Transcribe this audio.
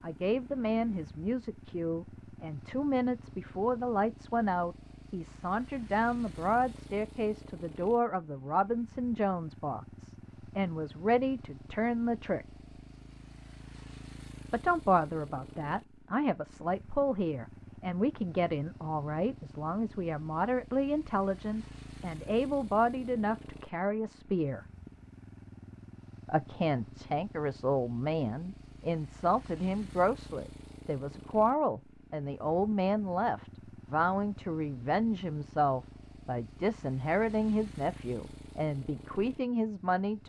I gave the man his music cue, and 2 minutes before the lights went out, he sauntered down the broad staircase to the door of the Robinson Jones box, and was ready to turn the trick. But don't bother about that. I have a slight pull here, and we can get in all right as long as we are moderately intelligent and able-bodied enough to carry a spear. A cantankerous old man insulted him grossly. There was a quarrel, and the old man left, vowing to revenge himself by disinheriting his nephew and bequeathing his money